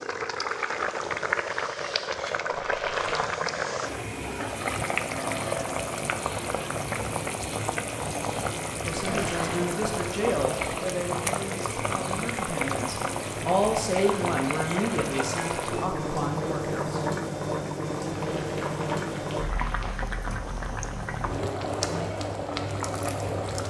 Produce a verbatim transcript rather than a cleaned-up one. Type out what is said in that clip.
District jail where they were companions. All save one were immediately sent to Occoquan workhouse.